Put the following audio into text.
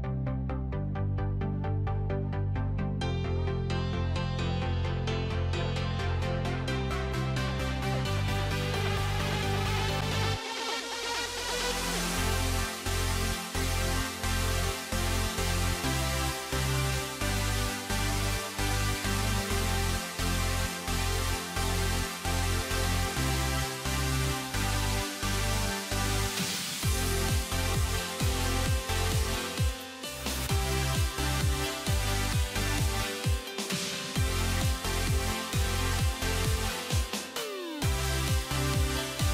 (no speech)